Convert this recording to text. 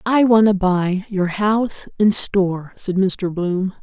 "I want to buy your house and store," said Mr. Bloom.